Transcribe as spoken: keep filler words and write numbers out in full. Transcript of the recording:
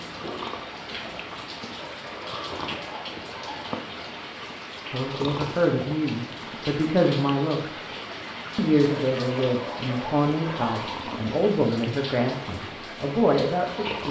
So it was a hurt of me, but because of my looks. Years ago there lived in a tawny house an old woman and her grandson, a boy about sixteen.